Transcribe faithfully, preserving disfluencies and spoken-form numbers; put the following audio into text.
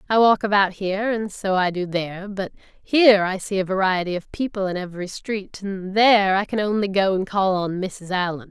I walk about here, and so I do there, but here I see a variety of people in every street, and there I can only go and call on Missus Allen.